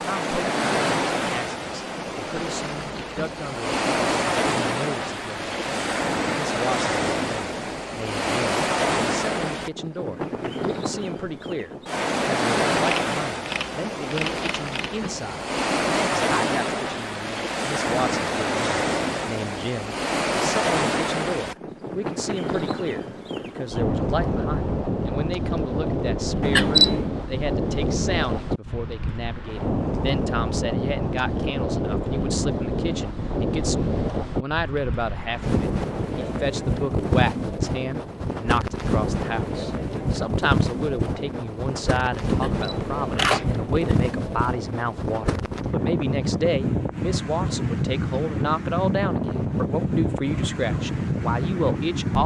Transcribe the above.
Tom poked him with the axes, and pretty soon he ducked under a tree and noticed the Miss Watson and he sat in the kitchen door. We could see him pretty clear, because we were right behind him. Then we went in the kitchen inside. Next, I got the kitchen Miss Watson, named Jim, sat in the kitchen door. We could see him pretty clear, because there was a light behind him. And when they come to look at that spare room, they had to take soundings before they could navigate it. Then Tom said he hadn't got candles enough, and he would slip in the kitchen and get some more. When I had read about a half of it, he fetched the book of whack with his hand and knocked it across the house. Sometimes the widow would take me to one side and talk about providence and a way to make a body's mouth water. But maybe next day, Miss Watson would take hold and knock it all down again, for it won't do for you to scratch, while you will itch all